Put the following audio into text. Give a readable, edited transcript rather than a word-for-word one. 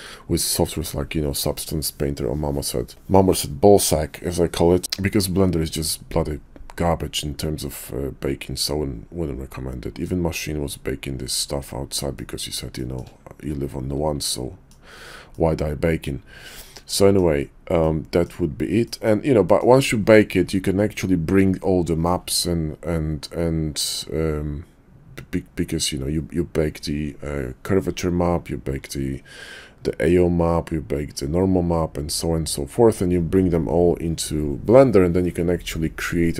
with softwares like, you know, Substance Painter or Marmoset. Marmoset ballsack, as I call it, because Blender is just bloody garbage in terms of baking, so I wouldn't recommend it. Even Machine was baking this stuff outside because he said, you know, you live on the one, so why die baking? So anyway, that would be it. And you know, but once you bake it, you can actually bring all the maps and because you know you bake the curvature map, you bake the AO map, you bake the normal map, and so on and so forth, and you bring them all into Blender, and then you can actually create